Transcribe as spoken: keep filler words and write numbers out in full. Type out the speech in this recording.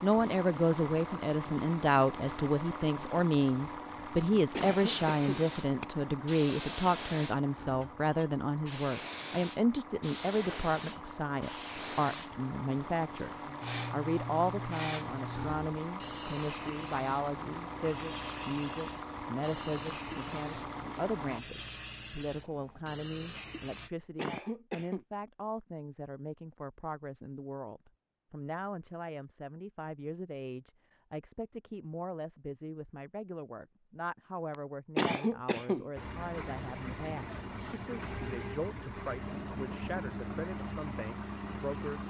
No one ever goes away from Edison in doubt as to what he thinks or means, but he is ever shy and diffident to a degree if the talk turns on himself rather than on his work. I am interested in every department of science, arts, and manufacture. I read all the time on astronomy, chemistry, biology, physics, music, metaphysics, mechanics, and other branches, political economy, electricity, and in fact all things that are making for progress in the world. From now until I am seventy-five years of age, I expect to keep more or less busy with my regular work, not, however, working eighteen hours or as hard as I have in the past. This is a jolt to prices which shattered the credit of some banks, brokers,